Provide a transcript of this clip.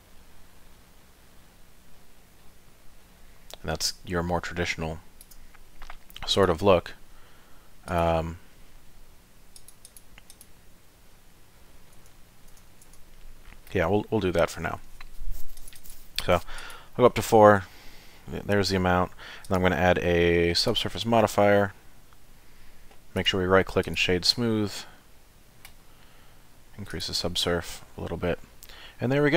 And that's your more traditional sort of look. Yeah, we'll do that for now. So I'll go up to 4. There's the amount. And I'm going to add a subsurface modifier. Make sure we right-click and shade smooth. Increase the subsurf a little bit. And there we go.